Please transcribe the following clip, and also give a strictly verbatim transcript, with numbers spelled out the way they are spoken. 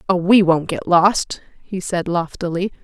"Oh, we won't get lost," he said loftily.